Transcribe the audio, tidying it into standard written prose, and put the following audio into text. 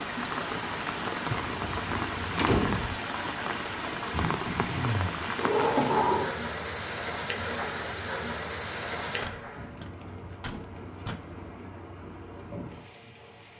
(no speech)